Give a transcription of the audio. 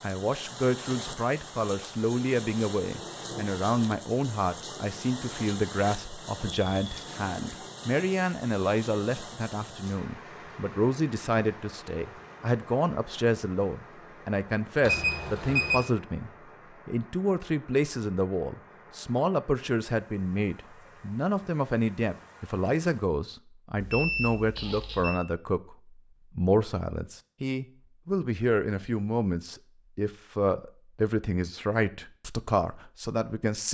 I watched Gertrude's bright color slowly ebbing away, and around my own heart I seemed to feel the grasp of a giant hand. Marianne and Eliza left that afternoon, but Rosie decided to stay. I had gone upstairs alone, and I confess the thing puzzled me. In 2 or 3 places in the wall, small apertures had been made, none of them of any depth. If Eliza goes, I don't know where to look for another cook. More silence. He will be here in a few moments if everything is right of the car, so that we can